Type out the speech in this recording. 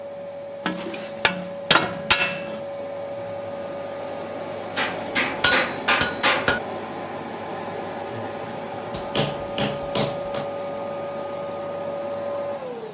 (no speech)